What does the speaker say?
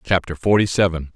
Chapter 47.